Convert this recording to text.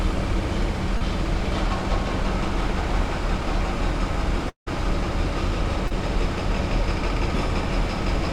(no speech)